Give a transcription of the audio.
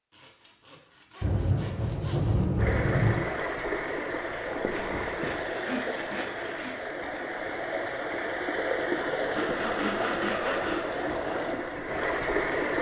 (no speech)